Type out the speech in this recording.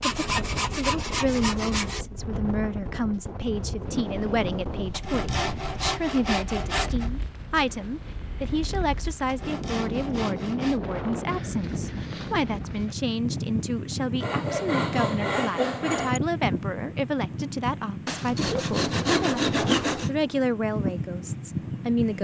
The little thrilling romances where the murder comes at page 15 and the wedding at page 40. Surely they'll take to scheme. Item, that he shall exercise the authority of warden in the warden's absence. Why, that's been changed into shall be absolute governor for life with the title of emperor if elected to that office by the people. The regular railway ghosts. I mean the